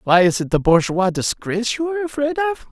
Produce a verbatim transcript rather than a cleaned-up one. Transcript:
Why is it the bourgeois disgrace you are afraid of?